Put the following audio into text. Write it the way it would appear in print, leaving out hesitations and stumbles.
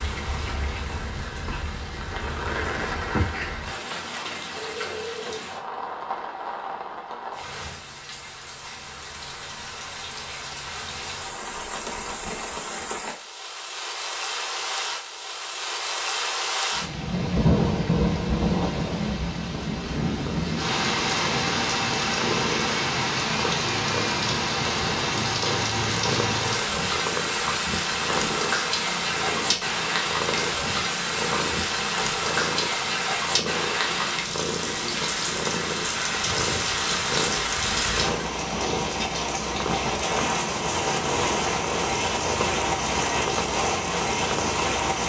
(no speech)